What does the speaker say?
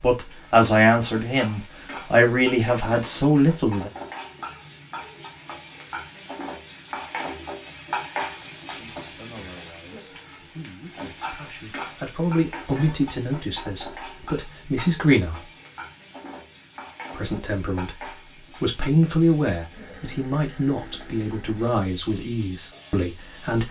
But as I answered him, I really have had so little of it. I'd probably omitted to notice this, but Mrs. Greenough, present temperament, was painfully aware that he might not be able to rise with ease, and